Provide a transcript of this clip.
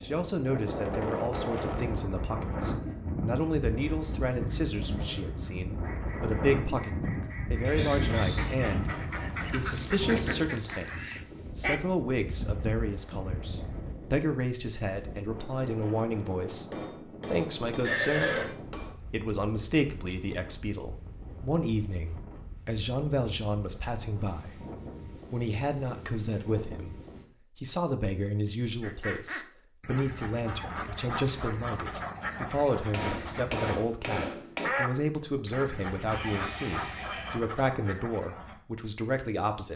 She also noticed that there were all sorts of things in the pockets. Not only the needles, thread, and scissors which she had seen, but a big pocketbook, a very large knife, and, a suspicious circumstance, several wigs of various colors. Beggar raised his head and replied in a whining voice, "Thanks, my good sir." It was unmistakably the ex-beadle. One evening, as Jean Valjean was passing by, when he had not Cosette with him, he saw the beggar in his usual place, beneath the lantern which had just been lighted. He followed him with the step of an old cat, and was able to observe him without being seen, through a crack in the door, which was directly opposite